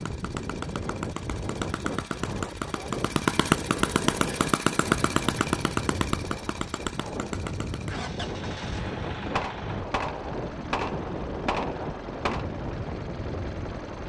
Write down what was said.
(no speech)